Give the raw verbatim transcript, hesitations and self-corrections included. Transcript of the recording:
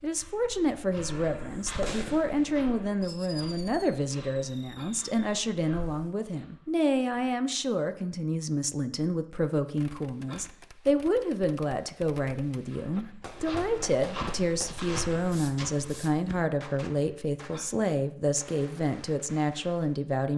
It is fortunate for his reverence that before entering within the room, another visitor is announced and ushered in along with him. Nay, I am sure, continues Miss Linton with provoking coolness, they would have been glad to go riding with you. Delighted, tears suffuse her own eyes as the kind heart of her late faithful slave thus gave vent to its natural and devout